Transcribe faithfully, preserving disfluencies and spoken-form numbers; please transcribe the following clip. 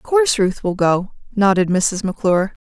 "Course Ruth will go," nodded Missus McClure.